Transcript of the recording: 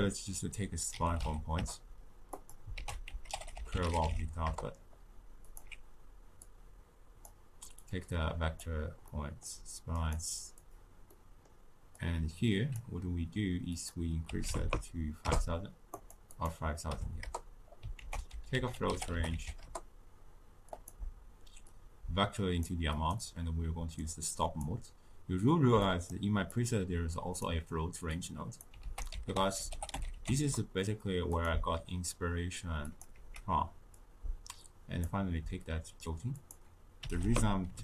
just to take a spline from points, curve off the output, take the vector points, splines, and here what we do is we increase that to 5,000 or 5,000 here. Take a float range, vector into the amount, and we're going to use the stop mode. You will realize that in my preset there is also a float range node, because this is basically where I got inspiration from. And finally take that tilting. The reason I'm